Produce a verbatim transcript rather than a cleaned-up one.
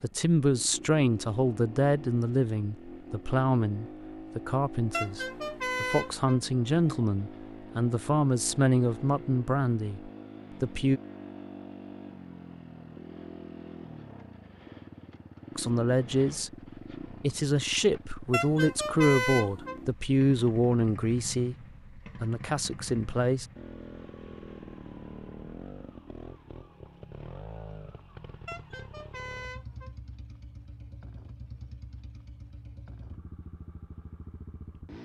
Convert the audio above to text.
The timbers strain to hold the dead and the living, the ploughmen, the carpenters, the fox-hunting gentlemen, and the farmers smelling of mutton brandy. The pukes on the ledges. It is a ship with all its crew aboard. The pews are worn and greasy, and the cassocks in place.